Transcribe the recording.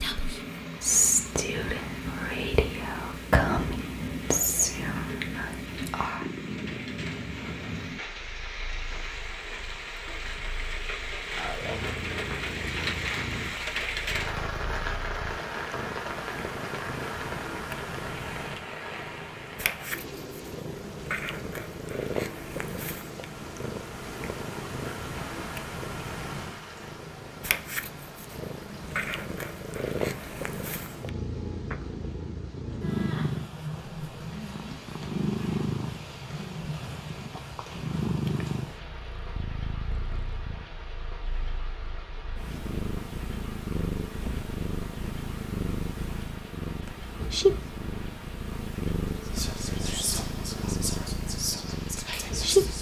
Student Radio coming soon.